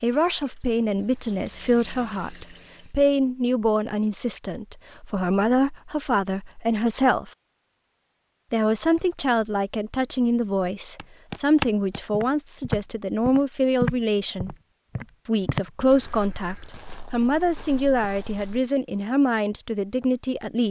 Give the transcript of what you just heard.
A rush of pain and bitterness filled her heart, pain newborn and insistent, for her mother, her father, and herself. There was something childlike and touching in the voice, something which for once suggested the normal filial relation. Weeks of close contact, her mother's singularity had risen in her mind to the dignity at least